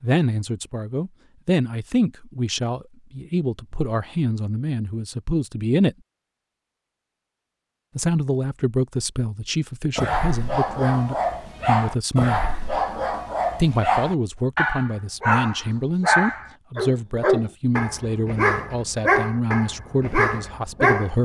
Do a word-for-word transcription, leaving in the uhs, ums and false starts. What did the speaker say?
"Then," answered Spargo, "then I think we shall be able to put our hands on the man who is supposed to be in it." The sound of the laughter broke the spell. The chief official peasant looked round him with a smile. "I think my father was worked upon by this man Chamberlain, sir?" observed Breton a few minutes later when they all sat down round Mister Quarterpotter's hospitable hearth.